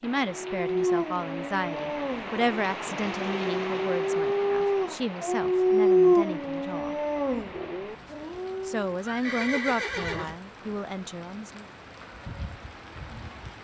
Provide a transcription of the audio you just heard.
He might have spared himself all anxiety, whatever accidental meaning her words might have. She herself never meant anything at all. So, as I am going abroad for a while, he will enter on his